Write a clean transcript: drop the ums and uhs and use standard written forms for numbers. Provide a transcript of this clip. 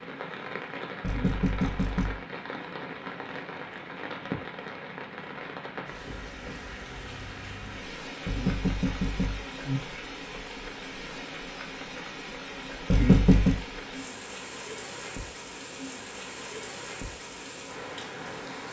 (no speech)